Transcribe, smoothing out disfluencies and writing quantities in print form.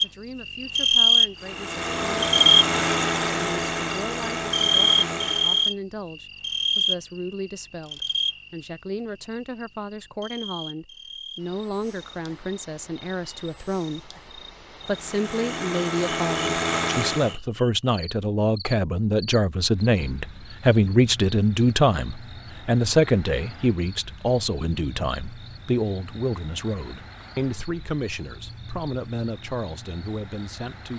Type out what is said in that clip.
To dream of future power and greatness as the real life of the Dauphin often indulged was thus rudely dispelled, and Jacqueline returned to her father's court in Holland, no longer crowned princess and heiress to a throne, but simply Lady of Holland. She slept the first night at a log cabin that Jarvis had named, having reached it in due time, and the second day he reached, also in due time, the old wilderness road. And 3 commissioners, prominent men of Charleston who had been sent to